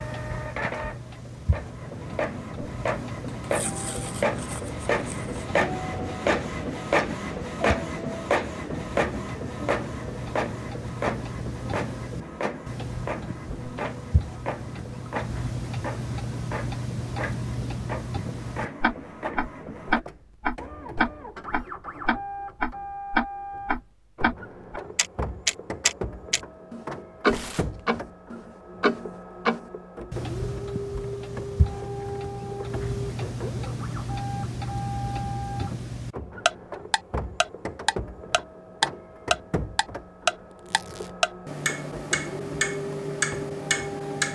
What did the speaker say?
(no speech)